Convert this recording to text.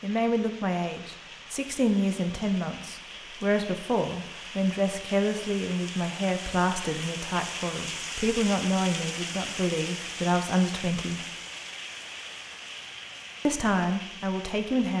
It made me look my age, 16 years and 10 months, whereas before, when dressed carelessly and with my hair plastered in a tight coil, people not knowing me would not believe that I was under 20. This time, I will take you in hand